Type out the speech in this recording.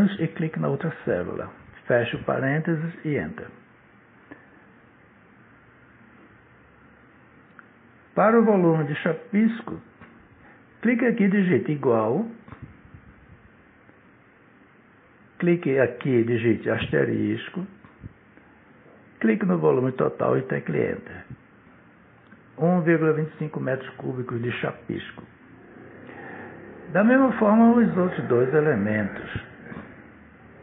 e clique na outra célula. Feche o parênteses e Enter. Para o volume de chapisco, clique aqui e digite igual. Clique aqui e digite asterisco. Clique no volume total e tecle Enter. 1,25 metros cúbicos de chapisco. Da mesma forma, os outros dois elementos.